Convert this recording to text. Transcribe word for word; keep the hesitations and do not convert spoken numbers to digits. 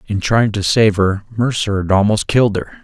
In trying to save her, Mercer had almost killed her.